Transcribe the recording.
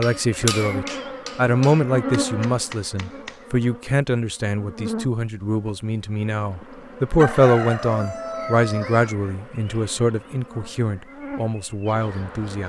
Alexei Fyodorovich, at a moment like this you must listen, for you can't understand what these 200 rubles mean to me now. The poor fellow went on, rising gradually into a sort of incoherent, almost wild enthusiasm.